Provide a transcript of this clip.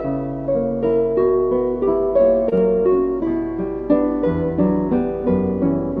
(no speech)